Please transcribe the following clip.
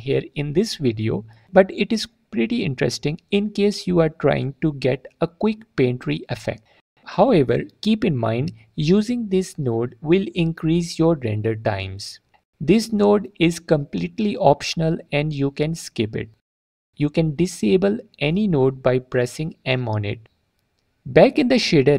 here in this video, but it is pretty interesting in case you are trying to get a quick paint tree effect. However, keep in mind using this node will increase your render times. This node is completely optional and you can skip it. You can disable any node by pressing M on it. Back in the shader